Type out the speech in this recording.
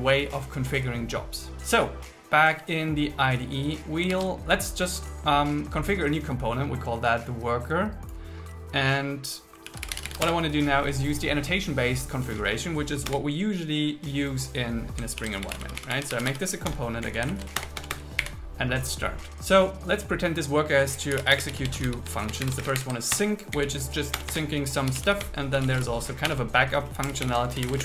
way of configuring jobs. So back in the IDE, let's just configure a new component. We call that the worker. And what I want to do now is use the annotation-based configuration, which is what we usually use in a Spring environment, right? So I make this a component again, and let's start. So let's pretend this worker has to execute 2 functions. The first one is sync, which is just syncing some stuff, and then there's also kind of a backup functionality, which